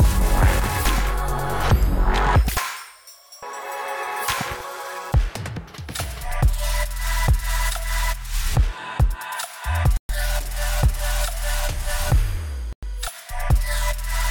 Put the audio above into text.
(no speech)